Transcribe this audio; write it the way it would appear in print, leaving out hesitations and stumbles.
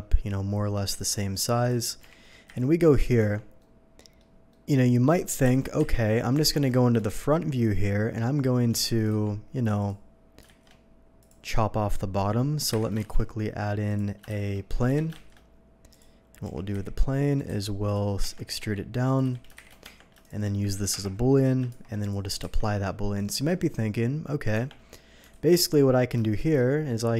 more or less the same size, and we go here, you might think, okay, I'm just going to go into the front view here and I'm going to, chop off the bottom. So let me quickly add in a plane. And what we'll do with the plane is we'll extrude it down and then use this as a boolean, and then we'll just apply that boolean. So you might be thinking, okay, basically what I can do here is I